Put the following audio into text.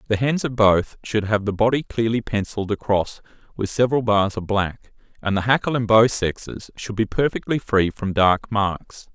The hands of both should have the body clearly penciled across with several bars of black, and the hackle in both sexes should be perfectly free from dark marks.